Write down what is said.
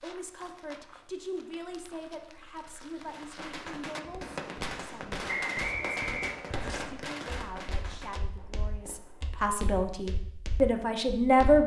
Oh, Miss Cuthbert, did you really say that perhaps you would let me stay at Green Gables? Stupidly proud that shattered the glorious possibility that if I should never